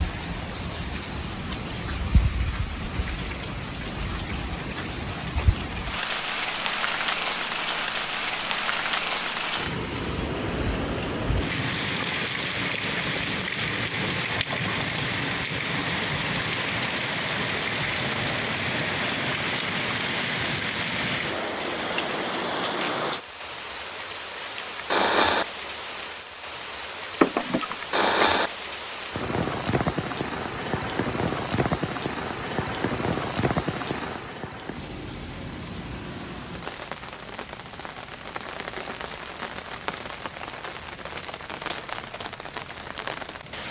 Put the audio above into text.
(no speech)